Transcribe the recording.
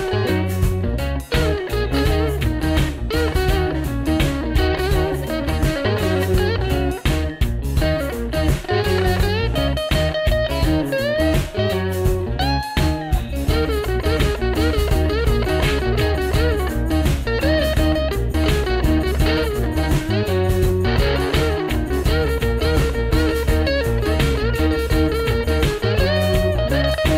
(no speech)